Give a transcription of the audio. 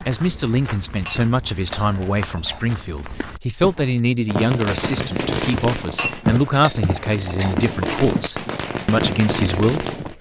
As Mr. Lincoln spent so much of his time away from Springfield, he felt that he needed a younger assistant to keep office and look after his cases in the different courts. Much against his will,